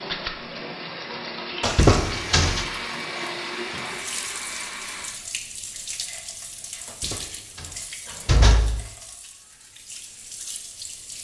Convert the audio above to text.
(no speech)